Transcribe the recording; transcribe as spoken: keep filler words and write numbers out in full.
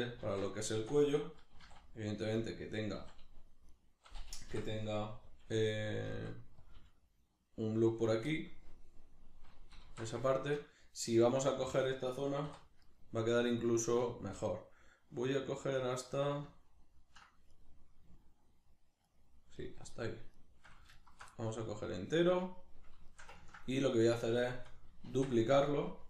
para lo que es el cuello, evidentemente que tenga que tenga eh, un look por aquí, esa parte. Si vamos a coger esta zona va a quedar incluso mejor. Voy a coger hasta sí, hasta ahí. Vamos a coger entero y lo que voy a hacer es duplicarlo